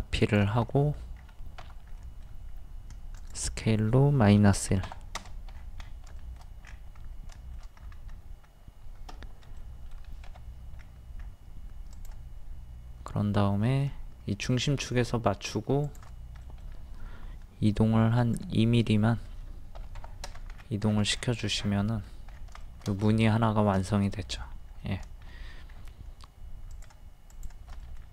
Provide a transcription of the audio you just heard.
B를 하고 스케일로 -1 그런 다음에 이 중심축에서 맞추고 이동을 한 2mm만 이동을 시켜 주시면은 요 무늬 하나가 완성이 됐죠. 예.